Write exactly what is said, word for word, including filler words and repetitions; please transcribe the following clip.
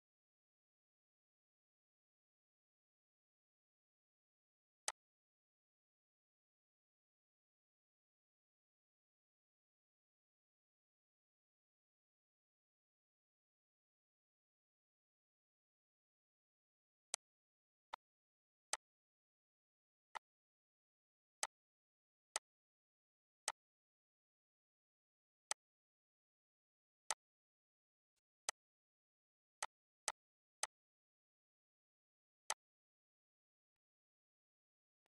(no speech)